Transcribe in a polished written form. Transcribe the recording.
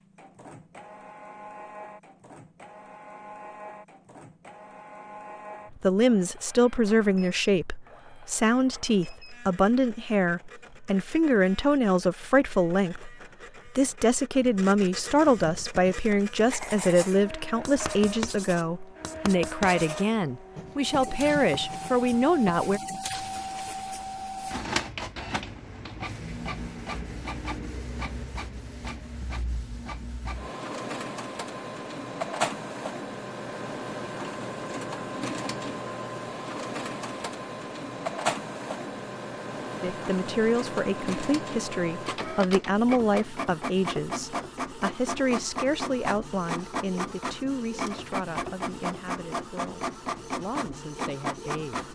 The limbs still preserving their shape, sound teeth, abundant hair, and finger and toenails of frightful length. This desiccated mummy startled us by appearing just as it had lived countless ages ago. And they cried again, "We shall perish, for we know not where..." The materials for a complete history of the animal life of ages, a history scarcely outlined in the 2 recent strata of the inhabited world. Long since they had bathed,